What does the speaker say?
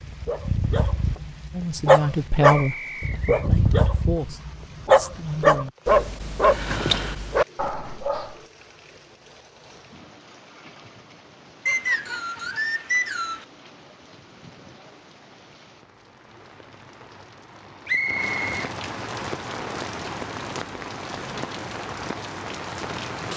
Almost the amount of power of latent force slumbering.